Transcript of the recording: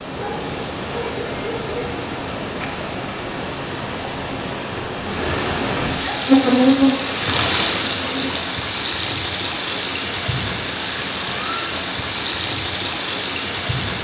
(no speech)